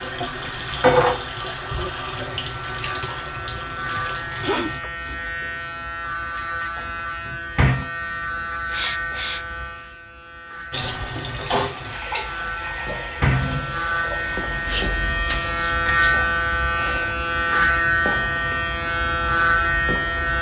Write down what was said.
(no speech)